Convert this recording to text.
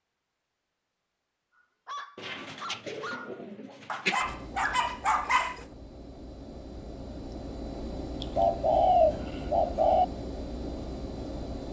(no speech)